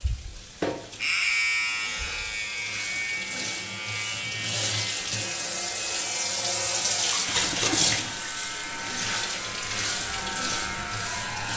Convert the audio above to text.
(no speech)